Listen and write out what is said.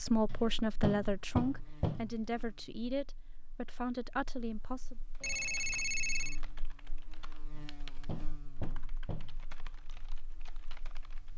small portion of the leather trunk and endeavored to eat it, but found it utterly impossible.